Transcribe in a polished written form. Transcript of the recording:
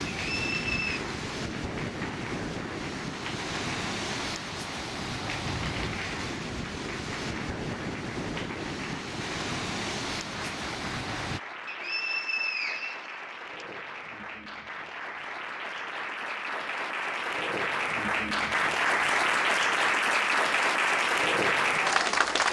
(no speech)